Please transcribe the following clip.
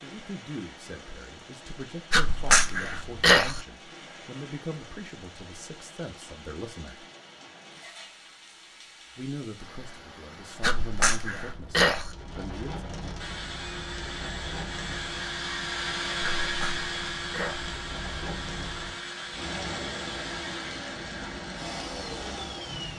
What we could do, said Perry, is to project their thoughts into the fourth dimension, when they become appreciable to the sixth sense of their listener. We know that the crust of the globe is 500 miles in thickness, then the earth.